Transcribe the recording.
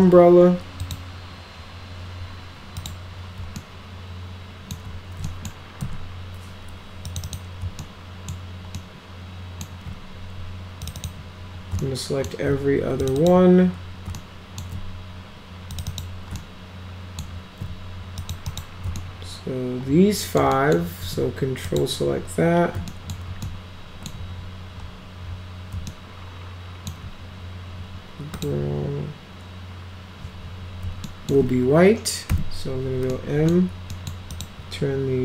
umbrella. I'm going to select every other one. So these 5, so control select that. Will be white, so I'm going to go M, turn the